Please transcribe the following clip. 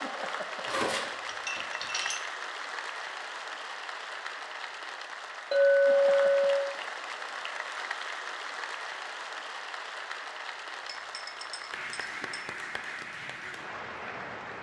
(no speech)